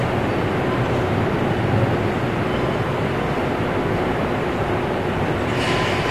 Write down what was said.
(no speech)